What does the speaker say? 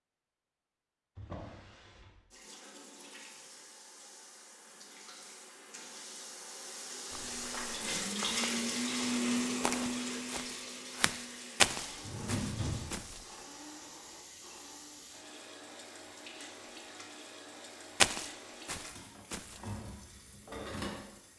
(no speech)